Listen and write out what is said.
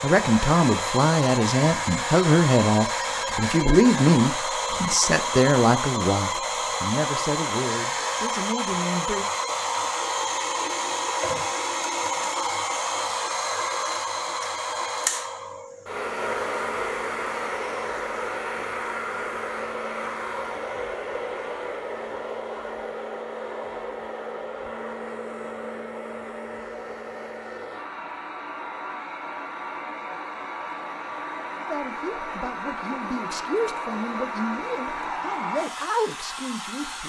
I reckon Tom would fly at his aunt and hug her head off, but if you believe me, he sat there like a rock and never said a word. It's amazing. About what you'll be excused from and what you will, I'll excuse you.